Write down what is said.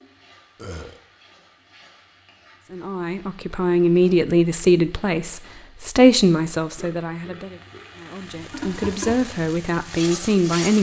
And I, occupying immediately the ceded place, stationed myself so that I had a better view of my object and could observe her without being seen by anyone.